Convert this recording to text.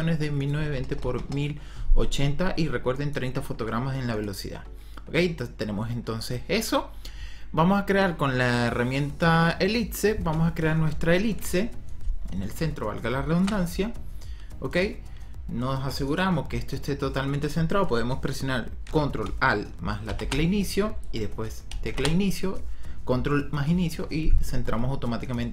de 1920 por 1080 y recuerden 30 fotogramas en la velocidad. Ok, entonces tenemos entonces eso. Vamos a crear con la herramienta elipse, vamos a crear nuestra elipse en el centro, valga la redundancia. Ok, nos aseguramos que esto esté totalmente centrado. Podemos presionar control alt más la tecla inicio y después tecla inicio, control más inicio y centramos automáticamente